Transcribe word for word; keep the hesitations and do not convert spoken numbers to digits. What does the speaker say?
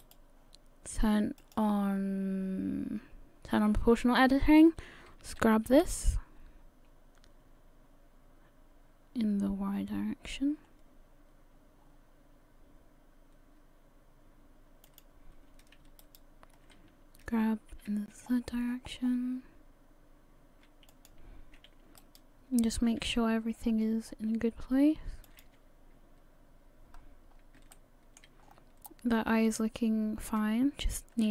turn on turn on proportional editing. Let's grab this in the Y direction. Grab in the Z direction. And just make sure everything is in a good place. That eye is looking fine, just need